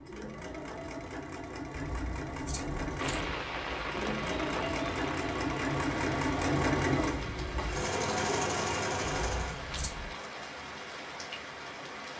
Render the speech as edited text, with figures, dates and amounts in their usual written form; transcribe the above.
(no speech)